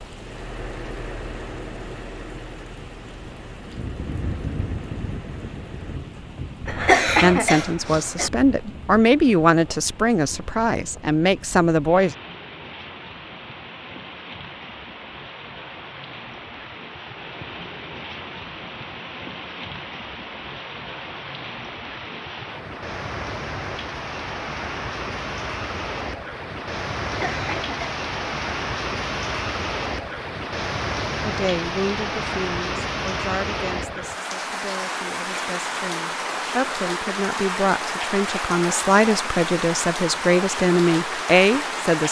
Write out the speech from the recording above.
And the sentence was suspended. Or maybe you wanted to spring a surprise and make some of the boys a day wounded the feelings or jarred against the susceptibility of his best friend. Upton could not be brought to trench upon the slightest prejudice of his greatest enemy. "Eh?" said the